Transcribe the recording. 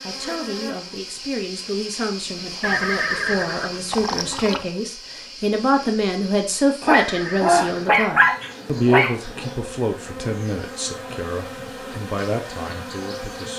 I told him of the experience Louise Armstrong had had the night before on the circular staircase, and about the man who had so frightened Rosie on the bar. He'll be able to keep afloat for 10 minutes, said Kara, and by that time they will pick us